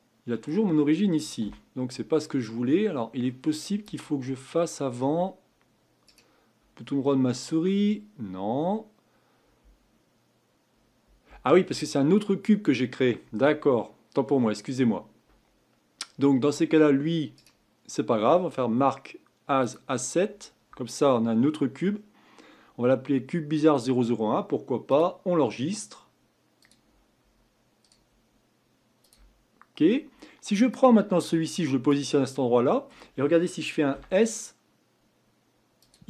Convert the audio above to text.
Il a toujours mon origine ici. Donc c'est pas ce que je voulais. Alors il est possible qu'il faut que je fasse avant. Bouton droit de ma souris. Non. Ah oui, parce que c'est un autre cube que j'ai créé. D'accord. Tant pour moi, excusez-moi. Donc dans ces cas-là, lui, c'est pas grave. On va faire marque as asset. Comme ça, on a un autre cube. On va l'appeler cube bizarre 001. Pourquoi pas? On l'enregistre. Ok. Si je prends maintenant celui-ci, je le positionne à cet endroit-là. Et regardez si je fais un S.